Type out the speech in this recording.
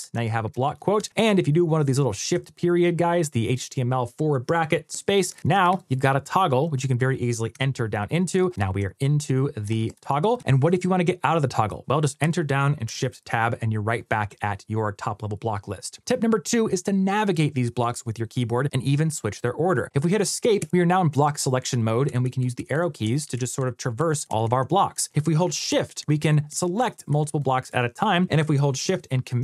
Now you have a block quote. And if you do one of these little shift period guys, the HTML forward bracket space, now you've got a toggle, which you can very easily enter down into. Now we are into the toggle. And what if you want to get out of the toggle? Well, just enter down and shift tab and you're right back at your top level block list. Tip number 2 is to navigate these blocks with your keyboard and even switch their order. If we hit escape, we are now in block selection mode and we can use the arrow keys to just sort of traverse all of our blocks. If we hold shift, we can select multiple blocks at a time. And if we hold shift and commit